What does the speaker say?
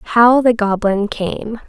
How the Goblin Came.